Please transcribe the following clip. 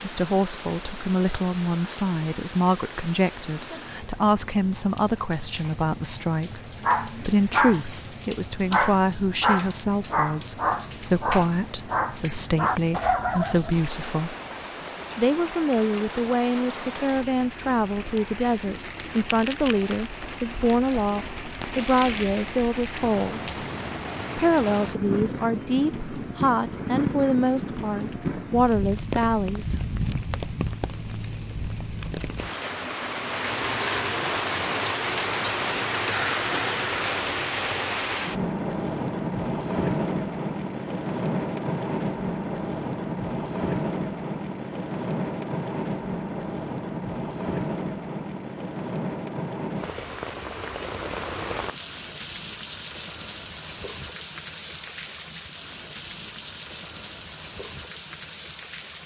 Mr. Horsfall took him a little on one side, as Margaret conjectured, to ask him some other question about the strike, but in truth it was to inquire who she herself was, so quiet, so stately, and so beautiful. They were familiar with the way in which the caravans travel through the desert. In front of the leader is borne aloft a brazier filled with coals. Parallel to these are deep, hot, and for the most part, waterless valleys.